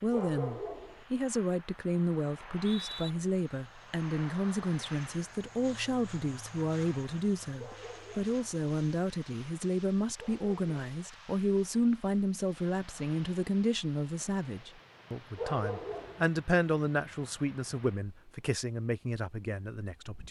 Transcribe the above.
Well then, he has a right to claim the wealth produced by his labour, and in consequence insists that all shall produce who are able to do so. But also, undoubtedly, his labour must be organised, or he will soon find himself relapsing into the condition of the savage. Awkward time, and depend on the natural sweetness of women for kissing and making it up again at the next opportunity.